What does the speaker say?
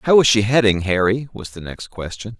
"How is she heading, Harry?" was the next question.